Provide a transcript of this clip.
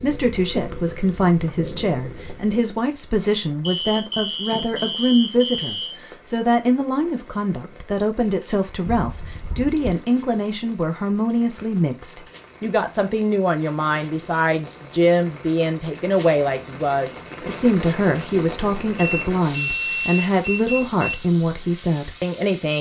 Mr. Touchette was confined to his chair, and his wife's position was that of rather a grim visitor, so that in the line of conduct that opened itself to Ralph, duty and inclination were harmoniously mixed. "You got something new on your mind besides Jim's being taken away like he was." It seemed to her he was talking as a blind, and had little heart in what he said. "Anything